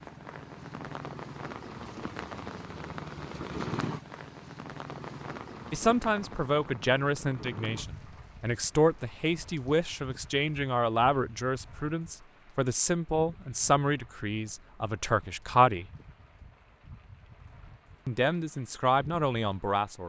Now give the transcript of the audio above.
They sometimes provoke a generous indignation, and extort the hasty wish of exchanging our elaborate jurisprudence for the simple and summary decrees of a Turkish Cadi. Condemned is inscribed not only on brass or